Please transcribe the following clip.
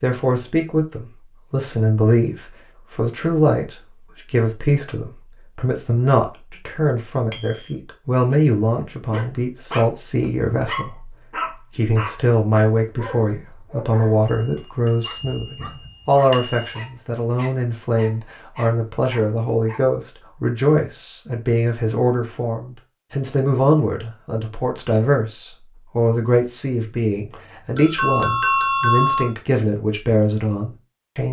Therefore speak with them, listen and believe, for the true light, which giveth peace to them, permits them not to turn from it their feet. Well may you launch upon the deep salt sea your vessel, keeping still my wake before you, upon the water that grows smooth again. All our affections, that alone inflamed are in the pleasure of the Holy Ghost, rejoice at being of his order formed. Hence they move onward unto ports diverse, o'er the great sea of being, and each one with instinct given it which bears it on.